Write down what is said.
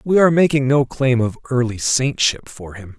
We are making no claim of early saintship for him.